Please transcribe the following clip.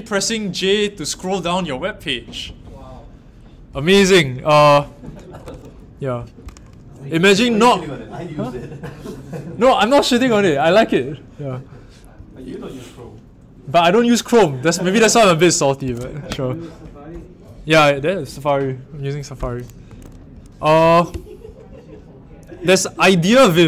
Pressing J to scroll down your web page. Wow. Amazing. Yeah. Imagine not. I use it. No, I'm not shitting on it. I like it. Yeah. But you don't use Chrome. But I don't use Chrome. Maybe that's why I'm a bit salty, but sure. Yeah, that's Safari. I'm using Safari. There's IdeaViv.